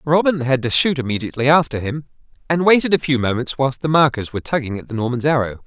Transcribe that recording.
Robin had to shoot immediately after him, and waited a few moments whilst the markers were tugging at the Norman's arrow.